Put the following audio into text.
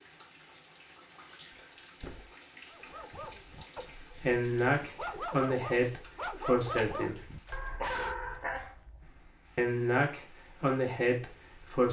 and knock on the head for certain. And knock on the head for